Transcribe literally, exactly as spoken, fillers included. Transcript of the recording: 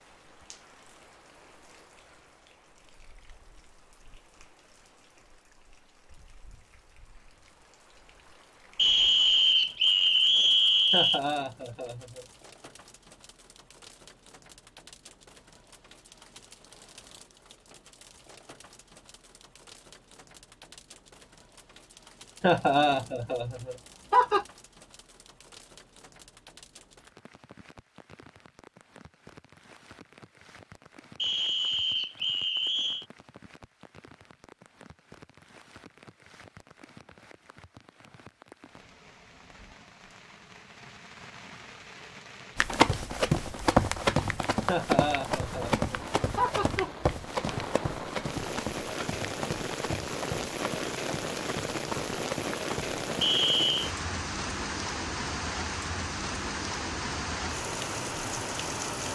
(no speech)